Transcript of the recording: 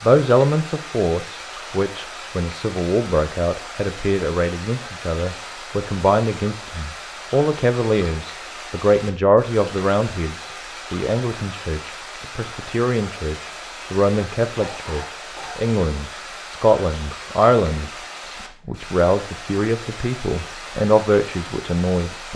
Those elements of force which, when the Civil War broke out, had appeared arrayed against each other, were combined against him. All the Cavaliers, the great majority of the Roundheads, the Anglican Church, the Presbyterian Church, the Roman Catholic Church, England, Scotland, Ireland, which roused the fury of the people, and of virtues which annoyed